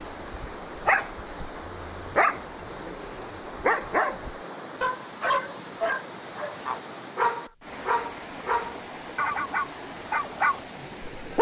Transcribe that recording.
(no speech)